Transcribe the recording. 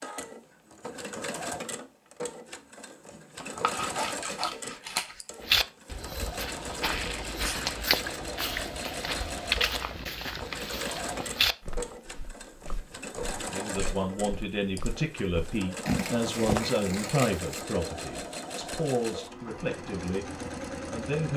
That one wanted any particular peak as one's own private property. Pause reflectively and then